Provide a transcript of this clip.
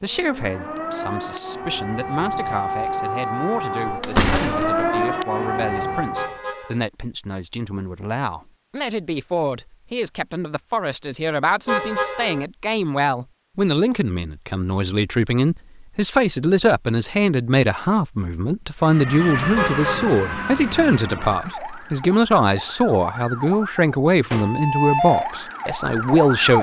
The Sheriff had some suspicion that Master Carfax had had more to do with the sudden visit of the erstwhile rebellious prince than that pinch-nosed gentleman would allow. "Let it be Ford. He is captain of the foresters hereabouts and has been staying at Gamewell." When the Lincoln men had come noisily trooping in, his face had lit up and his hand had made a half-movement to find the jewelled hilt of his sword. As he turned to depart, his gimlet eyes saw how the girl shrank away from them into her box. "Yes, I will show